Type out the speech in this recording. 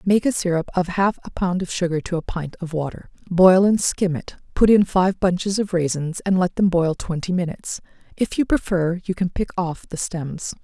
Make a syrup of half a pound of sugar to a pint of water. Boil and skim it. Put in 5 bunches of raisins and let them boil 20 minutes. If you prefer, you can pick off the stems.